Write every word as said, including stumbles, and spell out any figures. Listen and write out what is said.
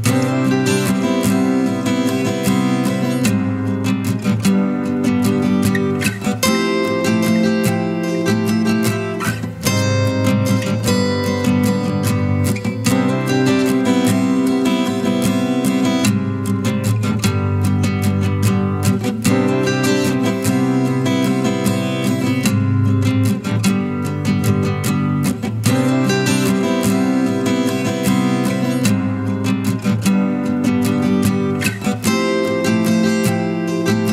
(no speech)